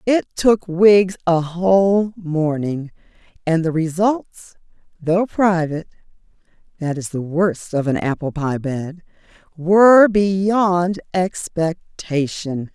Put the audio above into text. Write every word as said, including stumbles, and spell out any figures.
It took Wiggs a whole morning, and the results, though private, that is the worst of an apple pie bed, were beyond expectation.